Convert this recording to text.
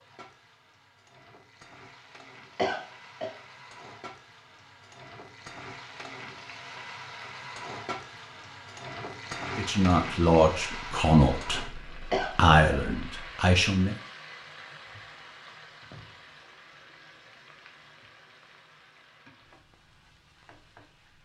It's not Lord Connaught, Ireland, I shall never.